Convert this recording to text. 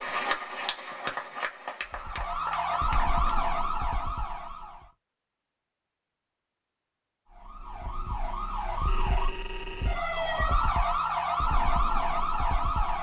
(no speech)